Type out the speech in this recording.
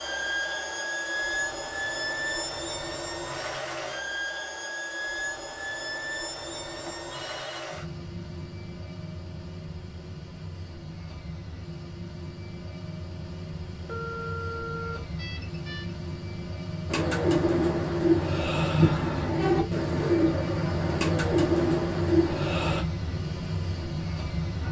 (no speech)